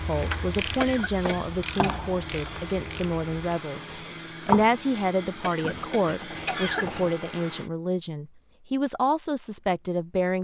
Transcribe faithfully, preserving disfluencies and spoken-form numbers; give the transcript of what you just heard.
Holt was appointed general of the king's forces against the northern rebels, and as he headed the party at court which supported the ancient religion, he was also suspected of bearing